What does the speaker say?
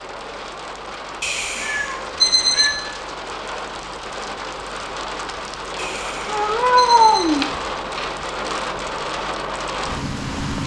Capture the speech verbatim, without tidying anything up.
(no speech)